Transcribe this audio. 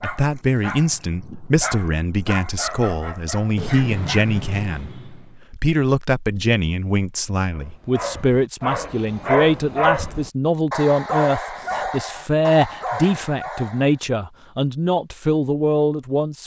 At that very instant Mr. Wren began to scold as only he and Jenny can. Peter looked up at Jenny and winked slyly. "With spirits masculine, create at last this novelty on earth, this fair defect of nature, and not fill the world at once